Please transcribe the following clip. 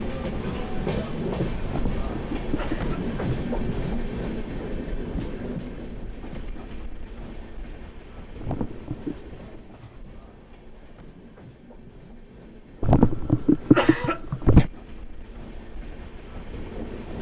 (no speech)